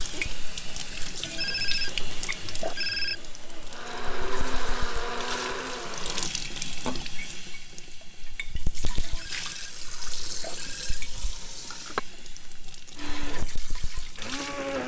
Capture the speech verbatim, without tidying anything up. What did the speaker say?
(no speech)